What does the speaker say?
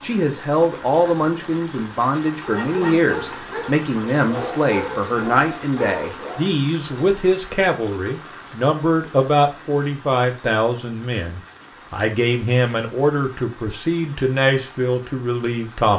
She has held all the Munchkins in bondage for many years, making them slave for her night and day. These, with his cavalry, numbered about 45,000 men. I gave him an order to proceed to Nashville to relieve Thomas.